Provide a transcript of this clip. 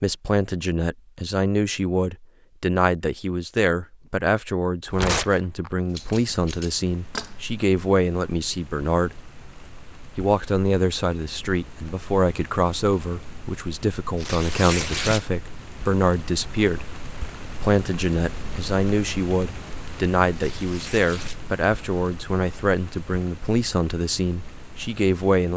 Miss Plantagenet, as I knew she would, denied that he was there, but afterwards, when I threatened to bring the police onto the scene, she gave way and let me see Bernard. He walked on the other side of the street, and before I could cross over, which was difficult on account of the traffic, Bernard disappeared. Plantagenet, as I knew she would, denied that he was there, but afterwards, when I threatened to bring the police onto the scene, she gave way and